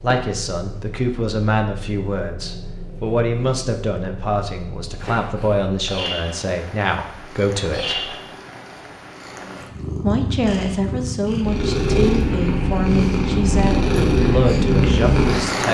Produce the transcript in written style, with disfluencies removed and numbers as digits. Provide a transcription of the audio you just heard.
Like his son, the Cooper was a man of few words, but what he must have done in parting was to clap the boy on the shoulder and say, "Now, go to it." "My chair is ever so much too big for me," she said. Blood was Jacques'